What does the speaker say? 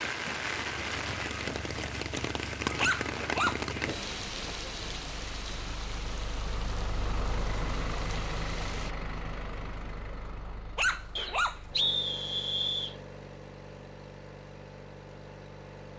(no speech)